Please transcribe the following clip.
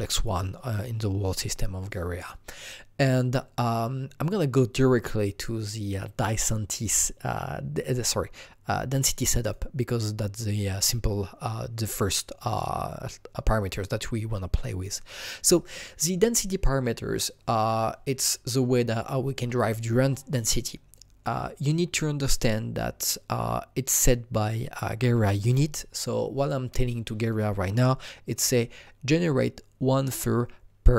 X1 in the world system of Gaia. And I'm gonna go directly to the density setup, because that's the the first parameters that we want to play with. So the density parameters, it's the way that we can derive the density. You need to understand that it's set by Gaia unit. So what I'm telling to Gaia right now, it's a generate 1 fur per